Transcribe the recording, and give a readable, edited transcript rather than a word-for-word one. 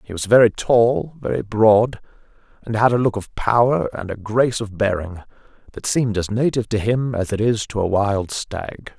He was very tall, very broad, and had a look of power and a grace of bearing that seemed as native to him as it is to a wild stag.